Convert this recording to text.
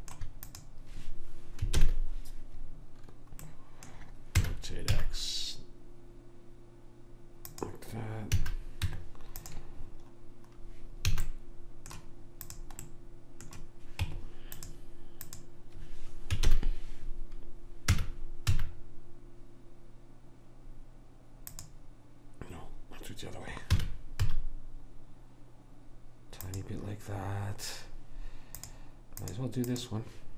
Rotate X like that. The other way. Tiny bit like that. Might as well do this one.